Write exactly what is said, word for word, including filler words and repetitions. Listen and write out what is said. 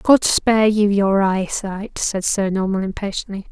"God spare you your eyesight," said Sir Norman impatiently.